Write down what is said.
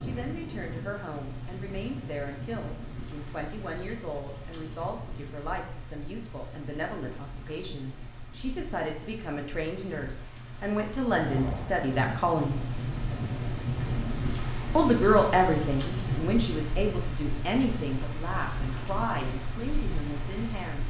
She then returned to her home and remained there until she became 21 years old and resolved to give her life to some useful and benevolent occupation. She decided to become a trained nurse and went to London to study that calling. She told the girl everything, and when she was able to do anything but laugh and cry and cling to him with thin hands,